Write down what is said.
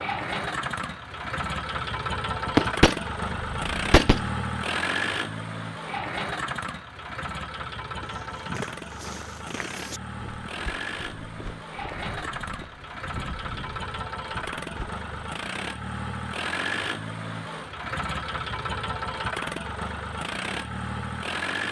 (no speech)